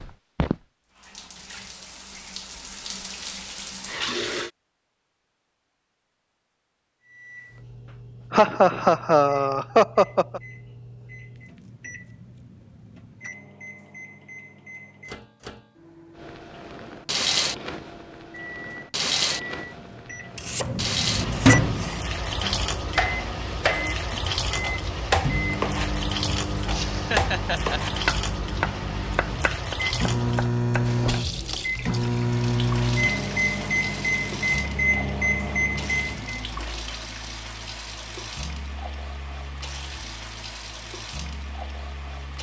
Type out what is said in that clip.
Ha ha ha ha.